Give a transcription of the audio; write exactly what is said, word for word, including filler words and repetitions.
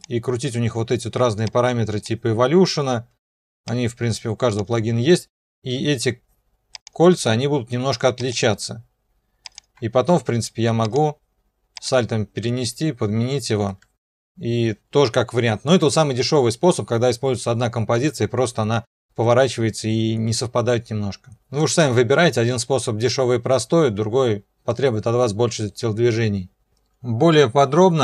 и крутить у них вот эти вот разные параметры типа Evolution. Они, в принципе, у каждого плагина есть. И эти кольца, они будут немножко отличаться. И потом, в принципе, я могу с альтом перенести, подменить его. И тоже как вариант. Но это вот самый дешевый способ, когда используется одна композиция, и просто она поворачивается и не совпадают немножко. Вы уж сами выбираете. Один способ дешевый и простой, другой потребует от вас больше телодвижений. Более подробно